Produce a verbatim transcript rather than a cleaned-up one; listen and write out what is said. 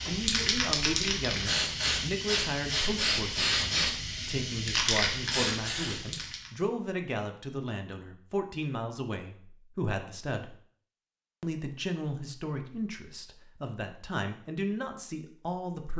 Immediately on leaving the governor, Nicholas hired post horses, taking his squadron quartermaster with him, drove at a gallop to the landowner fourteen miles away, who had the stud. Only the general historic interest of that time, and do not see all the